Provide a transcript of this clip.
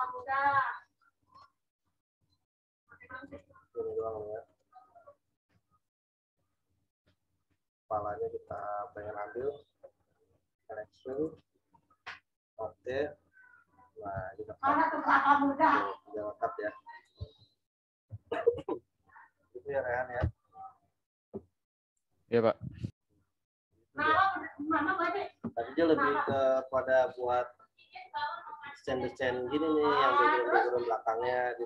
Ini doang ya. Kepalanya kita pengen ambil. Selection. Oke. Nah, kita jangan cut ya. Itu ya Rehan ya. Iya Pak. Tadinya lebih kepada buat stand gini nih yang background belakangnya.